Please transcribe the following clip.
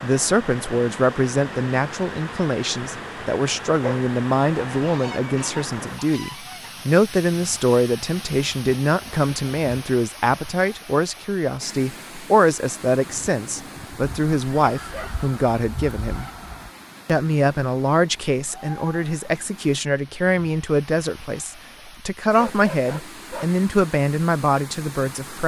The serpent's words represent the natural inclinations that were struggling in the mind of the woman against her sense of duty. Note that in this story, the temptation did not come to man through his appetite or his curiosity or his aesthetic sense, but through his wife, whom God had given him. He shut me up in a large case and ordered his executioner to carry me into a desert place, to cut off my head, and then to abandon my body to the birds of prey.